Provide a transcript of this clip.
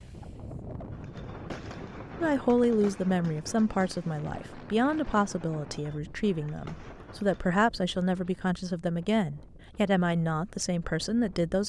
I wholly lose the memory of some parts of my life, beyond a possibility of retrieving them, so that perhaps I shall never be conscious of them again. Yet am I not the same person that did those